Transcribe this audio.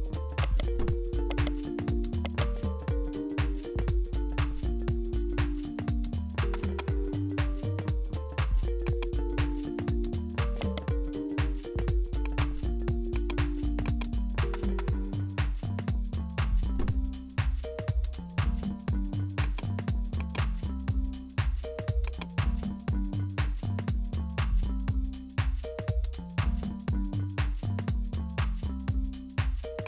(no speech)